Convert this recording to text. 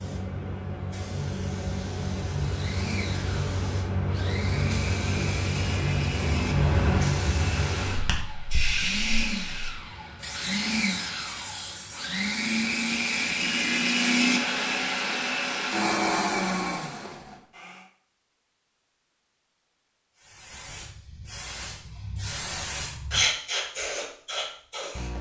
(no speech)